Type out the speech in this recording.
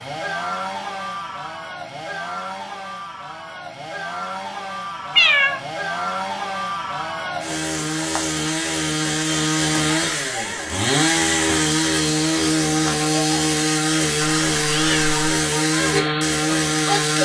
(no speech)